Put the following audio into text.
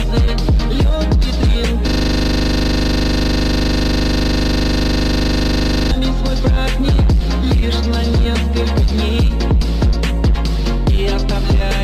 (no speech)